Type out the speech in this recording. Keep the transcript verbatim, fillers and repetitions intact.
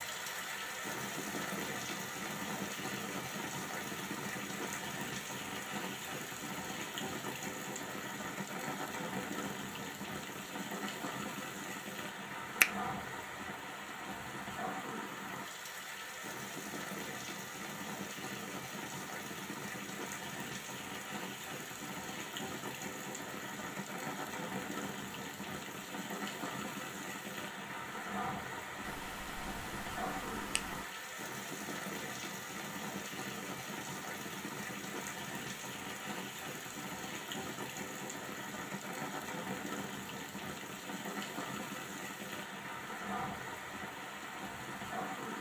(no speech)